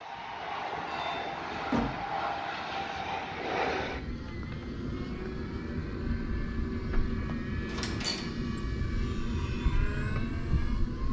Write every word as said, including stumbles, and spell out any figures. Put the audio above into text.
(no speech)